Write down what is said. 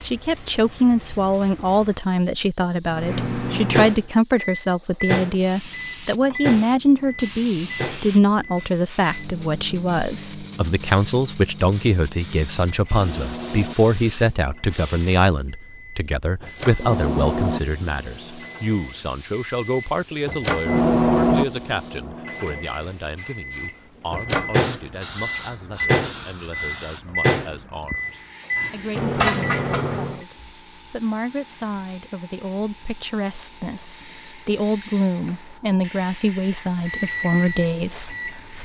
She kept choking and swallowing all the time that she thought about it. She tried to comfort herself with the idea that what he imagined her to be did not alter the fact of what she was. Of the counsels which Don Quixote gave Sancho Panza before he set out to govern the island, together with other well-considered matters. You, Sancho, shall go partly as a lawyer, partly as a captain, for in the island I am giving you, arms are needed as much as letters, and letters as much as arms. A great improvement was called, but Margaret sighed over the old picturesqueness, the old gloom, and the grassy wayside of former days.